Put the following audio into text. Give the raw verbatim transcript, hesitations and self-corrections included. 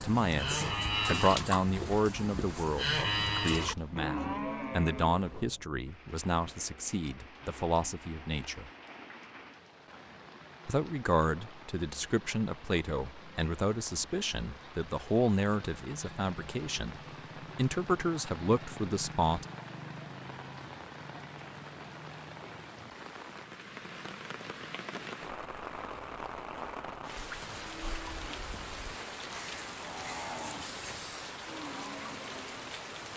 Timaeus had brought down the origin of the world, the creation of man, and the dawn of history was now to succeed the philosophy of nature. Without regard to the description of Plato, and without a suspicion that the whole narrative is a fabrication, interpreters have looked for the spot